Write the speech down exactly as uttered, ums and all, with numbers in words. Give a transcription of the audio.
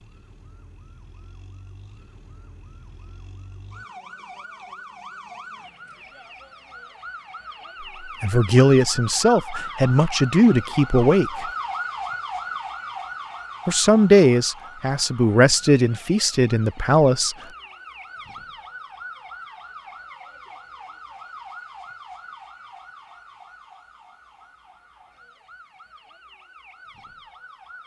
And Virgilius himself had much ado to keep awake. For some days, Hassebu rested and feasted in the palace,